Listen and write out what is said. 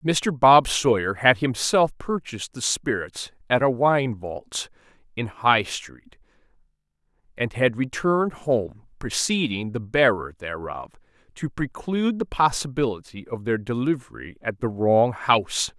Mr. Bob Sawyer had himself purchased the spirits at a wine vaults in High Street, and had returned home preceding the bearer thereof, to preclude the possibility of their delivery at the wrong house.